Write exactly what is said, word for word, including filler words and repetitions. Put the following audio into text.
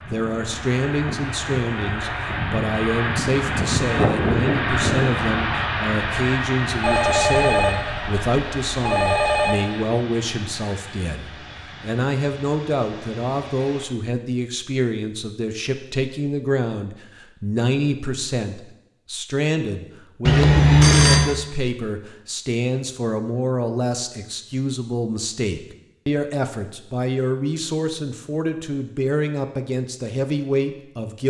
There are strandings and strandings, but I am safe to say that ninety percent of them are occasions in which a sailor, without dishonor, may well wish himself dead. And I have no doubt that of those who had the experience of their ship taking the ground, ninety percent stranded within the meaning of this paper stands for a more or less excusable mistake. Your efforts, by your resource and fortitude bearing up against the heavy weight of guilt,